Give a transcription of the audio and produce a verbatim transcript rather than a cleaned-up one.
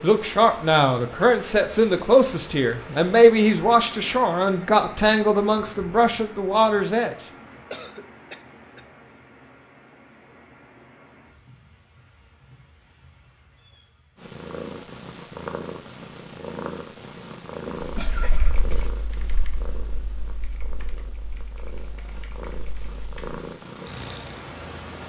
Look sharp now, the current sets in the closest here, and maybe he's washed ashore and got tangled amongst the brush at the water's edge.